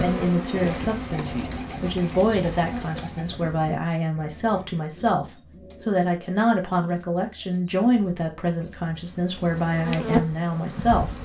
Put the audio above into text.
an immaterial substance, which is void of that consciousness whereby I am myself to myself, so that I cannot, upon recollection, join with that present consciousness whereby I am now myself.